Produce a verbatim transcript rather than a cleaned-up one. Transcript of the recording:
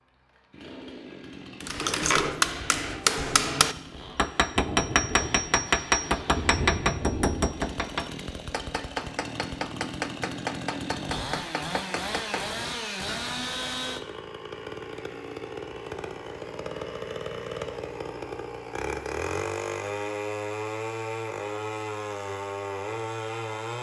(no speech)